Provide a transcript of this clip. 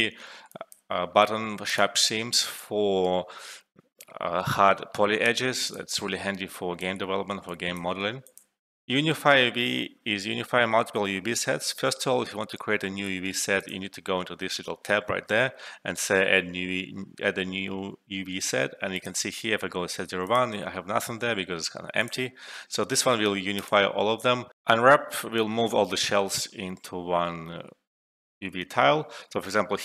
button sharp seams for hard poly edges. That's really handy for game development, for game modeling. Unify UV is unify multiple UV sets. First of all, if you want to create a new UV set, you need to go into this little tab right there and say add a new UV set. And you can see here, if I go to set 01, I have nothing there because it's kind of empty. So this one will unify all of them. Unwrap will move all the shells into one UV tile. So for example,